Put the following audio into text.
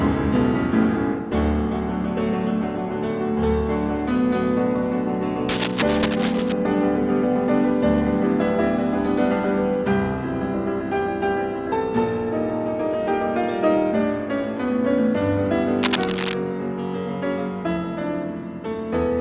(no speech)